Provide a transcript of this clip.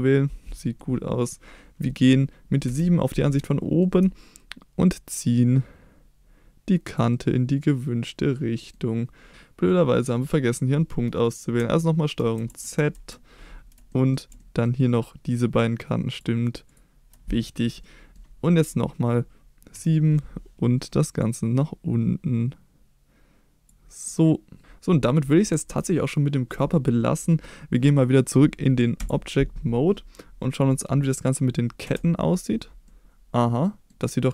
wählen. Sieht gut aus. Wir gehen mit 7 auf die Ansicht von oben und ziehen die Kante in die gewünschte Richtung. Blöderweise haben wir vergessen, hier einen Punkt auszuwählen. Also nochmal STRG Z und dann hier noch diese beiden Kanten, stimmt. Wichtig. Und jetzt nochmal 7 und das Ganze nach unten. So, und damit würde ich es jetzt tatsächlich auch schon mit dem Körper belassen. Wir gehen mal wieder zurück in den Object Mode und schauen uns an, wie das Ganze mit den Ketten aussieht. Aha, das sieht doch